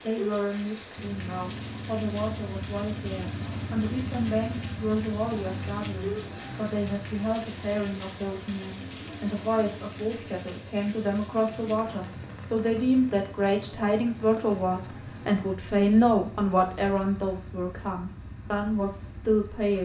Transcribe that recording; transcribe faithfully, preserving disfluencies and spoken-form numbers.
Eight-roller stream now, for the water was right there. On the distant bank rose the warriors gathering, for they had beheld the faring of those men, and the voice of Wolfkettle came to them across the water. So they deemed that great tidings were toward, and would fain know on what errand those were come. The sun was still pale,